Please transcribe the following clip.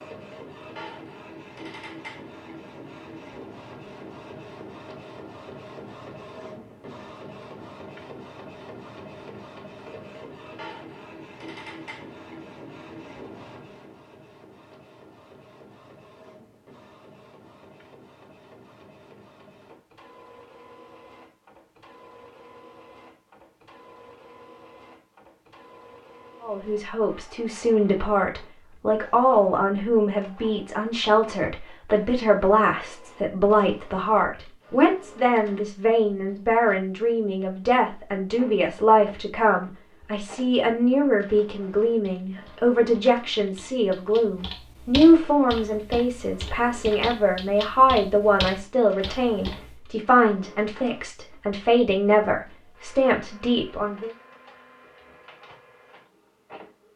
All whose hopes too soon depart, like all on whom have beat unsheltered the bitter blasts that blight the heart. Whence then this vain and barren dreaming of death and dubious life to come? I see a nearer beacon gleaming over dejection's sea of gloom. New forms and faces passing ever may hide the one I still retain, defined and fixed and fading never, stamped deep on